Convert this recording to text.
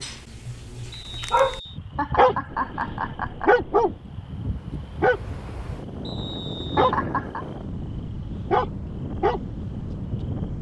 (no speech)